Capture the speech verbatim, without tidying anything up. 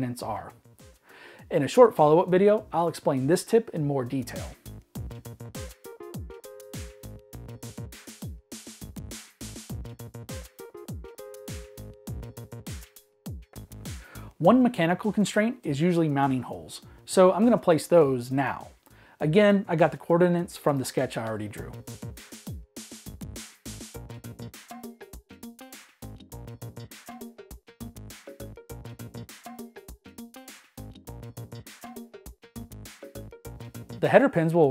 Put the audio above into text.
components are. In a short follow-up video, I'll explain this tip in more detail. One mechanical constraint is usually mounting holes, so I'm going to place those now. Again, I got the coordinates from the sketch I already drew. The header pins will